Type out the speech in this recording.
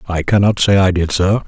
I cannot say I did, sir.